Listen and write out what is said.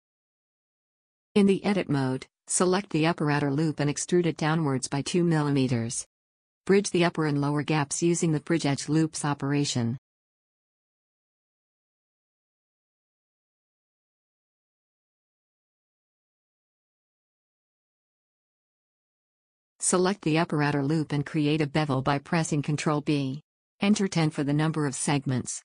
In the Edit mode, select the upper outer loop and extrude it downwards by 2 mm. Bridge the upper and lower gaps using the Bridge Edge Loops operation. Select the upper outer loop and create a bevel by pressing Ctrl B. Enter 10 for the number of segments.